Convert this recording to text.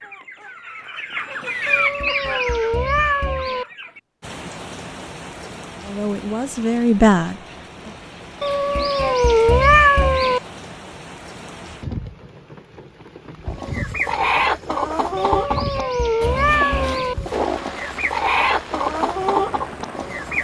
Although it was very bad.